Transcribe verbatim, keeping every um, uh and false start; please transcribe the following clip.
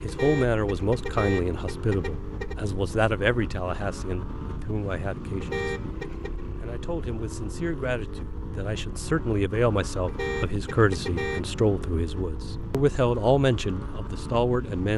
His whole manner was most kindly and hospitable, as was that of every Tallahassean with whom I had occasion to speak, and I told him with sincere gratitude that I should certainly avail myself of his courtesy and stroll through his woods. I withheld all mention of the stalwart and manly